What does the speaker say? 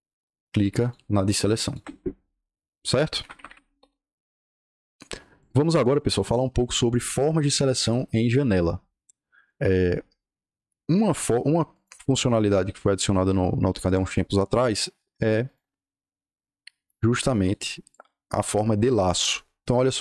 clica na de seleção, certo? Vamos agora, pessoal, falar um pouco sobre formas de seleção em janela. Uma funcionalidade que foi adicionada no AutoCAD há uns tempos atrás é justamente a forma de laço. Então, olha só.